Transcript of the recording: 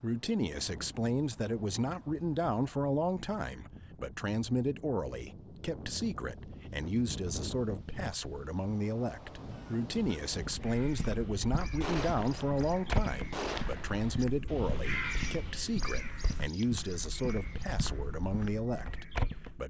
Rutinius explains that it was not written down for a long time, but transmitted orally, kept secret, and used as a sort of password among the elect. Rutinius explains that it was not written down for a long time, but transmitted orally, kept secret, and used as a sort of password among the elect. But